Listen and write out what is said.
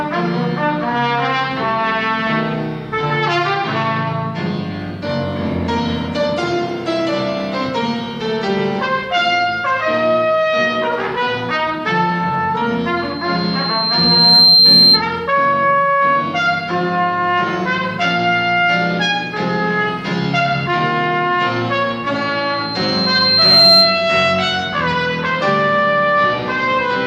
(no speech)